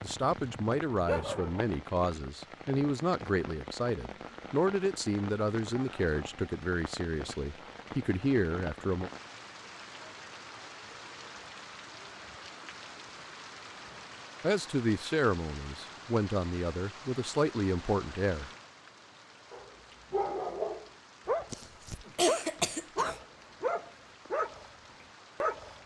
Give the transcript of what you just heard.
The stoppage might arise from many causes, and he was not greatly excited, nor did it seem that others in the carriage took it very seriously. He could hear, after a moment, "As to the ceremonies," went on the other, with a slightly important air.